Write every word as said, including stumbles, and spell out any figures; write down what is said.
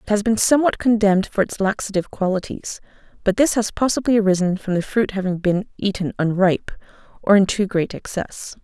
has been somewhat condemned for its laxative qualities, but this has possibly arisen from the fruit having been eaten unripe, or in too great excess.